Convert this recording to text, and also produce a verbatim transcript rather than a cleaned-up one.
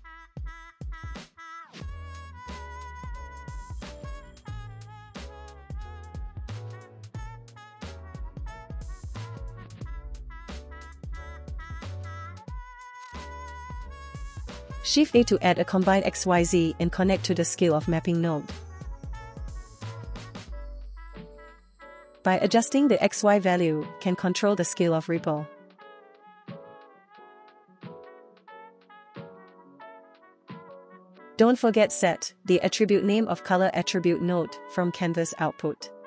Shift A to add a combine X Y Z and connect to the skill of mapping node. By adjusting the X Y value, can control the scale of ripple. Don't forget set the attribute name of color attribute node from canvas output.